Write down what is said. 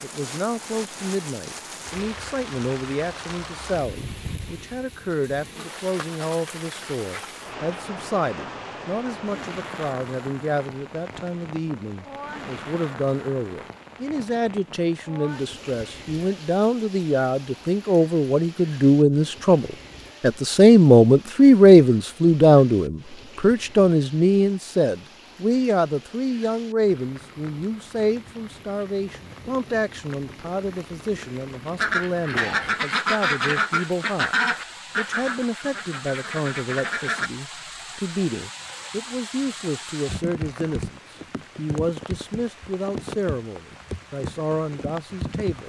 It was now close to midnight, and the excitement over the accident to Sally, which had occurred after the closing hour for the store, had subsided, not as much of a crowd having gathered at that time of the evening as would have done earlier. In his agitation and distress, he went down to the yard to think over what he could do in this trouble. At the same moment, 3 ravens flew down to him, perched on his knee, and said, "We are the 3 young ravens whom you saved from starvation." Prompt action on the part of the physician and the hospital ambulance had started her feeble heart, which had been affected by the current of electricity, to beating. It was useless to assert his innocence. He was dismissed without ceremony, as I saw on Darcy's table